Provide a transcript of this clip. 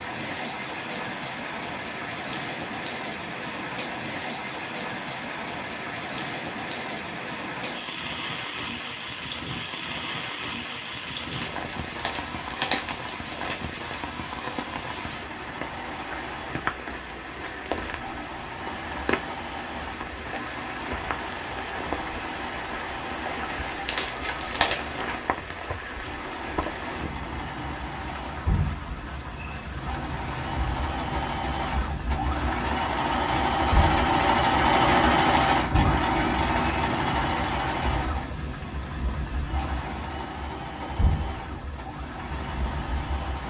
(no speech)